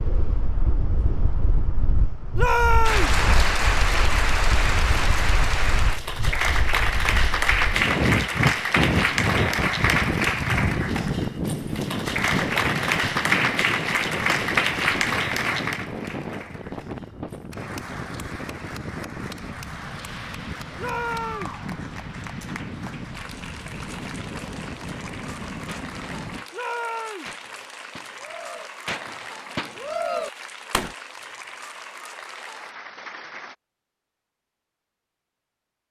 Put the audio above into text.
(no speech)